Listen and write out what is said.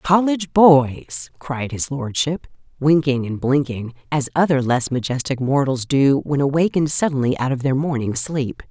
"College boys!" cried his lordship, winking and blinking, as other less majestic mortals do when awakened suddenly out of their morning sleep.